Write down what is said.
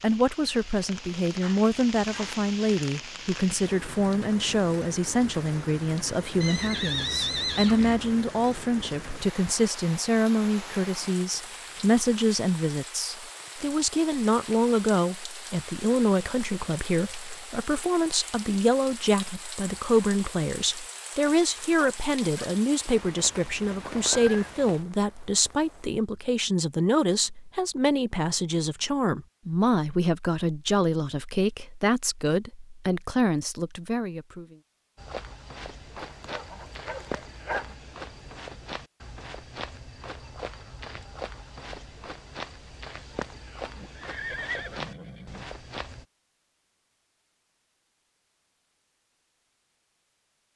And what was her present behavior more than that of a fine lady who considered form and show as essential ingredients of human happiness, and imagined all friendship to consist in ceremony, courtesies, messages, and visits? There was given not long ago, at the Illinois Country Club here, a performance of The Yellow Jacket by the Coburn Players. There is here appended a newspaper description of a crusading film that, despite the implications of the notice, has many passages of charm. My, we have got a jolly lot of cake. That's good. And Clarence looked very approving.